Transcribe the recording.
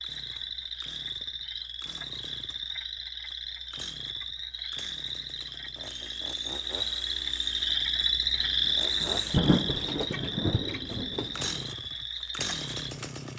(no speech)